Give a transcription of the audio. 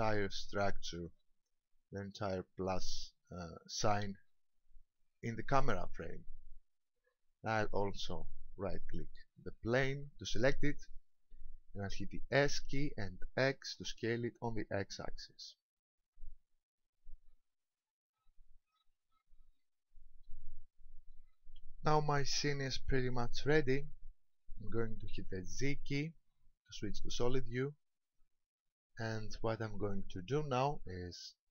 entire structure, the entire plus sign in the camera frame. I'll also right click the plane to select it, and I'll hit the S key and X to scale it on the X axis. Now my scene is pretty much ready. I'm going to hit the Z key to switch to solid view, and what I'm going to do now is